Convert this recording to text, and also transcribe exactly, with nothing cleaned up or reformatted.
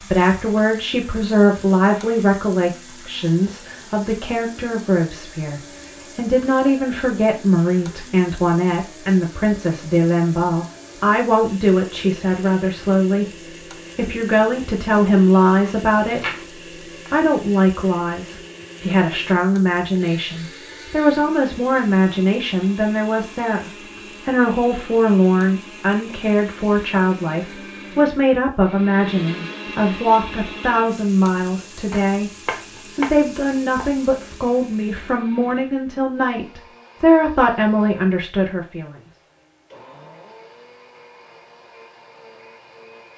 but afterwards she preserved lively recollections of the character of Robespierre, and did not even forget Marie Antoinette and the Princess de Lamballe. "I won't do it," she said rather slowly. "If you're going to tell him lies about it, I don't like lies." She had a strong imagination. There was almost more imagination than there was Sarah, and her whole forlorn, uncared-for child life was made up of imagining. "I've walked a thousand miles today, and they've done nothing but scold me from morning until night." Sarah thought Emily understood her feelings.